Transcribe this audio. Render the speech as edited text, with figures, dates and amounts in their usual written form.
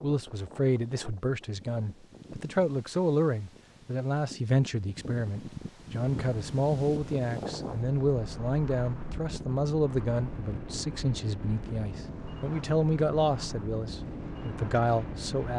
Willis was afraid that this would burst his gun, but the trout looked so alluring that at last he ventured the experiment. John cut a small hole with the axe, and then Willis, lying down, thrust the muzzle of the gun about 6 inches beneath the ice. "Don't you tell him we got lost," said Willis, with the guile so